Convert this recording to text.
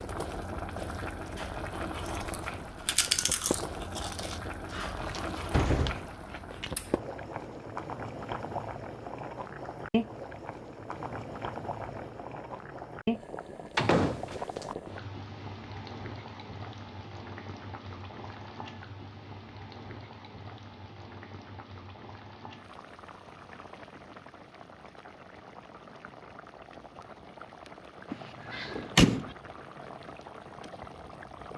(no speech)